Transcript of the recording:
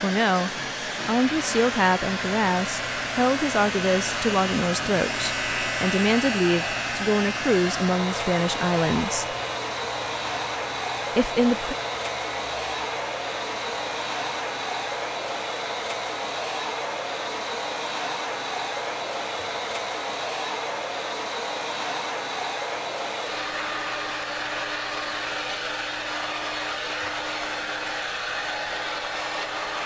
Cornell, armed with steel cap and cuirass, held his arquebus to Logenore's throat, and demanded leave to go on a cruise among the Spanish islands. If in the